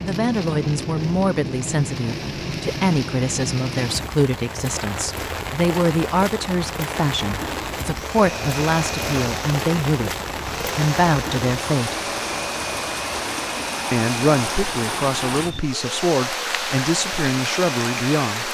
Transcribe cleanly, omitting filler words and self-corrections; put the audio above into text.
The van der Luydens were morbidly sensitive to any criticism of their secluded existence. They were the arbiters of fashion, the court of last appeal, and they knew it, and bowed to their fate. And run quickly across a little piece of sward and disappear in the shrubbery beyond.